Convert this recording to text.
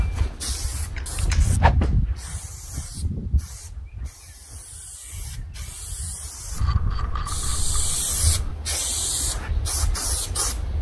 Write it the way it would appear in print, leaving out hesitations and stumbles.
(no speech)